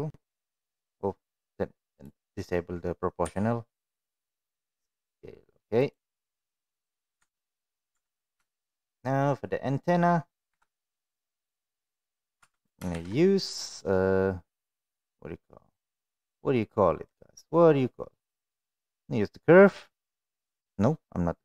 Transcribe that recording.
Oh, then disable the proportional scale. Okay. Now for the antenna, I'm gonna use what do you call it, guys? What do you call it? Use the curve. No, I'm not